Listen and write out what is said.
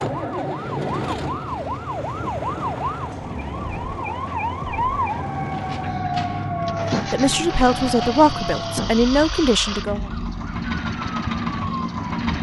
That Mr. de Pelt was at the Rock built, and in no condition to go home.